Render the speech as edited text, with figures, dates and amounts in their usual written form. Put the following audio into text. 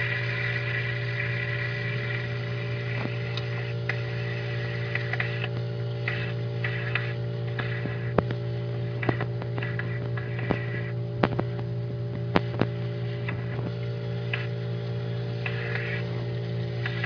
(no speech)